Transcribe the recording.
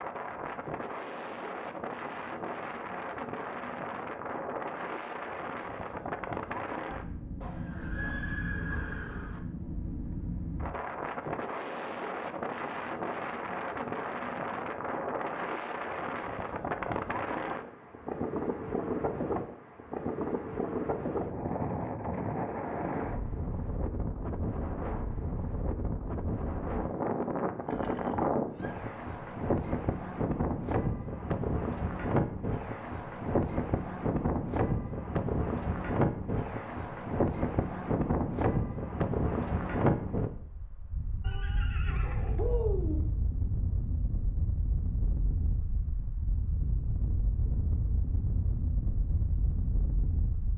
(no speech)